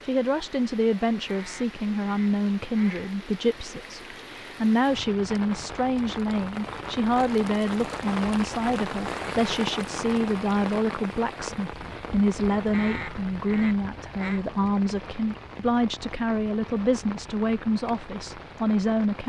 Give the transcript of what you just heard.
She had rushed into the adventure of seeking her unknown kindred, the gypsies, and now she was in this strange lane. She hardly dared look on one side of her, lest she should see the diabolical blacksmith in his leathern apron grinning at her with arms akimbo, obliged to carry a little business to Wakem's office on his own account.